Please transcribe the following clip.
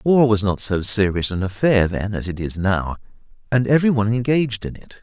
War was not so serious an affair then as it is now, and everyone engaged in it.